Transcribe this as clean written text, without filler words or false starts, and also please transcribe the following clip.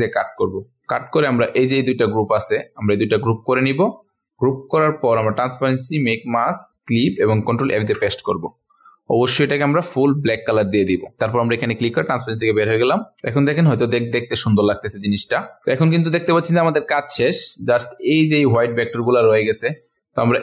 দিয়ে কাট করব। কাট করে আমরা এই যে দুইটা গ্রুপ আছে আমরা এই দুইটা গ্রুপ করে নিব। গ্রুপ করার পর আমরা ট্রান্সপারেন্সি, মেক মাস্ক, ক্লিপ এবং কন্ট্রোল এফ দিয়ে পেস্ট করব। অবশ্যই এটাকে আমরা ফুল ব্ল্যাক কালার দিয়ে দিব। তারপর আমরা এখানে ক্লিক করে ট্রান্সপারেন্সি থেকে বের হয়ে গেলাম। এখন দেখেন হয়তো দেখতে সুন্দর লাগতেছে জিনিসটা। তো এখন কিন্তু দেখতে পাচ্ছি যে আমাদের কাজ শেষ, জাস্ট এই যে হোয়াইট ভেক্টর গুলো রয়ে গেছে। তো আমরা